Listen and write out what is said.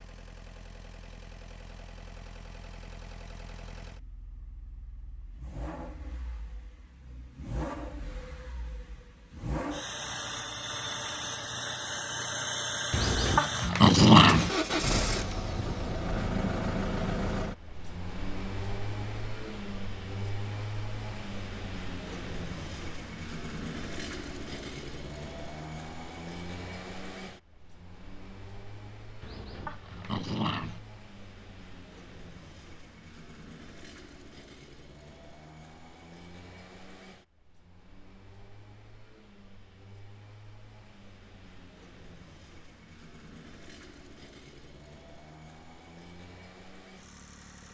(no speech)